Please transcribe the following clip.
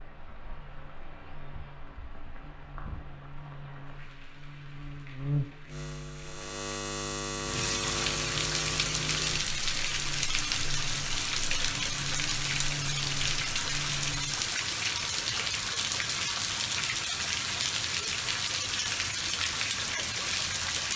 (no speech)